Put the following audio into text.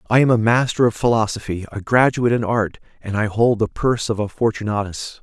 I am a master of philosophy, a graduate in art, and I hold the purse of a Fortunatus.